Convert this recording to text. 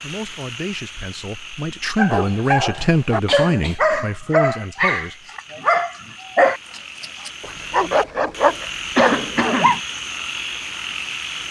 The most audacious pencil might tremble in the rash attempt of defining, by forms and colors,